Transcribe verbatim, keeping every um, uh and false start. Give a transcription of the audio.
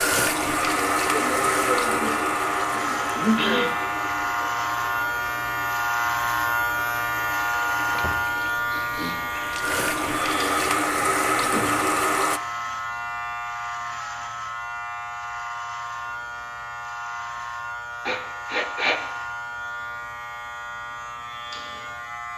(no speech)